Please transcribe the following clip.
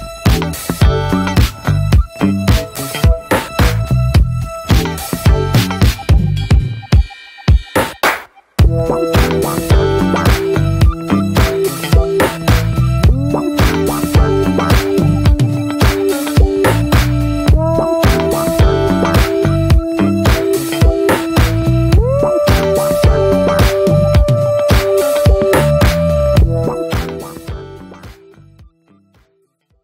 (no speech)